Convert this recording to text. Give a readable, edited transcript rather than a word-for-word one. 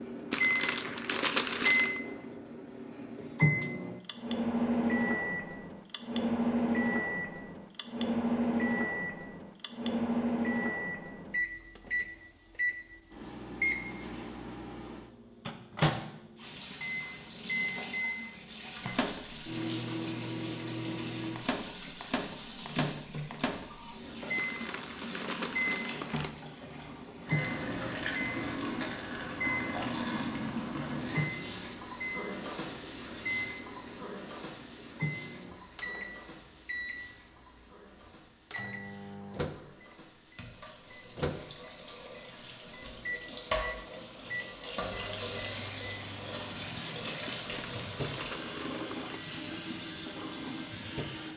(no speech)